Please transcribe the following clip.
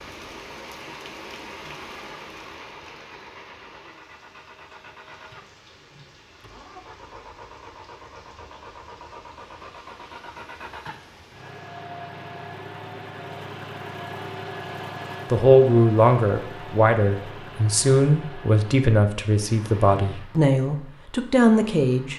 The hole grew longer, wider, and soon was deep enough to receive the body. Niall took down the cage